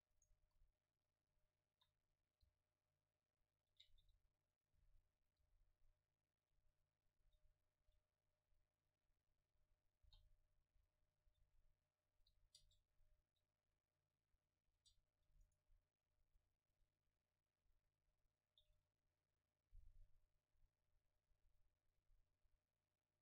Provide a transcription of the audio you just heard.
(no speech)